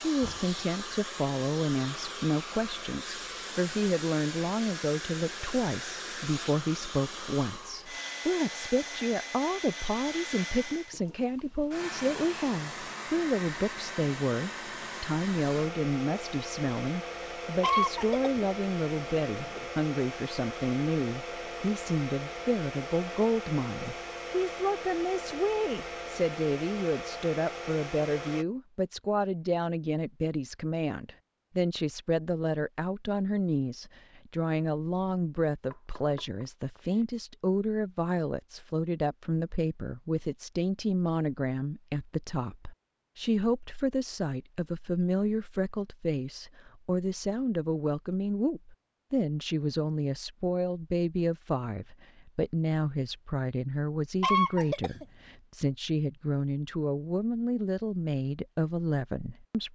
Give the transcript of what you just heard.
He was content to follow and ask no questions, for he had learned long ago to look twice before he spoke once. "We'll expect you at all the parties and picnics and candy pullings that we have." Queer little books they were, time-yellowed and musty-smelling, but to story-loving little Betty, hungry for something new, they seemed a veritable gold mine. "He's looking this way," said Davy, who had stood up for a better view, but squatted down again at Betty's command. Then she spread the letter out on her knees, drawing a long breath of pleasure as the faintest odor of violets floated up from the paper with its dainty monogram at the top. She hoped for the sight of a familiar freckled face or the sound of a welcoming whoop. Then she was only a spoiled baby of 5, but now his pride in her was even greater, since she had grown into a womanly little maid of 11.